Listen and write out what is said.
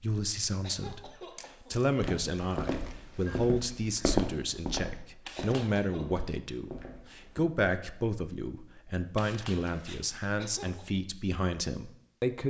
Ulysses answered, "Telemachus and I will hold these suitors in check, no matter what they do. Go back, both of you, and bind Melanthius' hands and feet behind him." They could